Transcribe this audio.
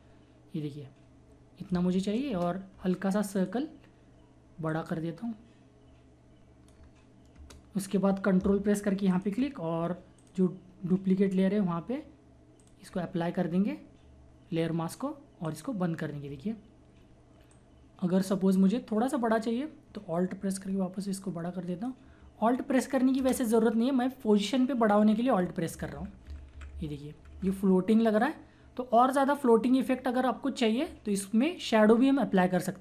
ये देखिए इतना मुझे चाहिए, और हल्का सा सर्कल बड़ा कर देता हूँ। उसके बाद कंट्रोल प्रेस करके यहाँ पे क्लिक, और जो डुप्लीकेट लेयर है वहाँ पे इसको अप्लाई कर देंगे लेयर मास्क को, और इसको बंद कर देंगे। देखिए अगर सपोज़ मुझे थोड़ा सा बड़ा चाहिए तो ऑल्ट प्रेस करके वापस इसको बड़ा कर देता हूँ। ऑल्ट प्रेस करने की वैसे ज़रूरत नहीं है, मैं पोजीशन पे बड़ा होने के लिए ऑल्ट प्रेस कर रहा हूँ। ये देखिए ये फ्लोटिंग लग रहा है, तो और ज़्यादा फ्लोटिंग इफेक्ट अगर आपको चाहिए तो इसमें शैडो भी हम अप्लाई कर सकते हैं।